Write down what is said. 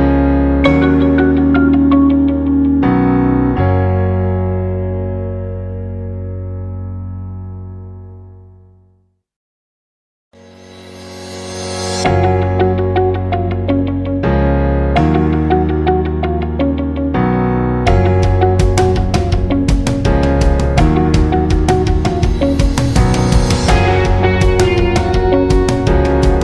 (no speech)